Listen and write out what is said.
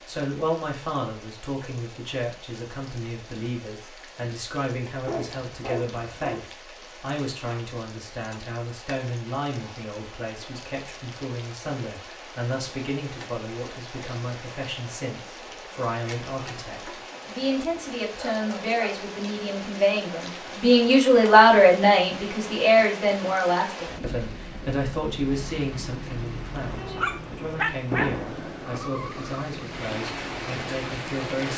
So while my father was talking of the church as a company of believers and describing how it was held together by faith, I was trying to understand how the stone and lime of the old place was kept from falling asunder, and thus beginning to follow what has become my profession since, for I am an architect. The intensity of tones varies with the medium conveying them, being usually louder at night because the air is then more elastic. And I thought he was seeing something in the clouds, but when I came nearer, I saw that his eyes were closed, and it made me feel very